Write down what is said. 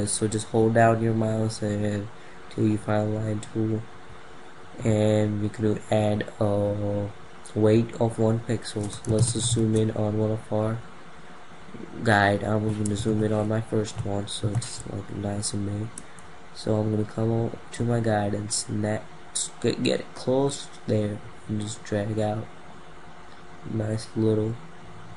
So just hold down your mouse and till you find line tool, and we could add a weight of 1 pixel. So let's just zoom in on one of our guide. I'm going to zoom in on my first one, so it's like nice and big. So I'm going to come over to my guide and snap, get it close there, and just drag out nice little